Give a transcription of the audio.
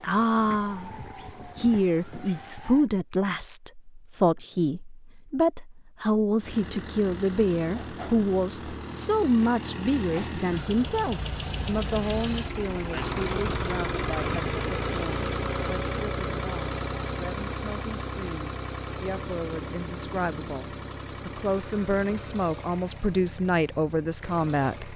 "Ah, here is food at last," thought he. But how was he to kill the bear, who was so much bigger than himself? Not the whole New Zealand was speedily surrounded by magnificent swamps, whence trickled long, red and smoking streams. The uproar was indescribable. A close and burning smoke almost produced night over this combat.